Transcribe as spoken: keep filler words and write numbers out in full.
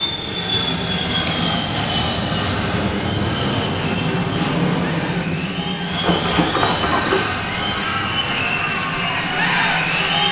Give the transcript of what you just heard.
(no speech)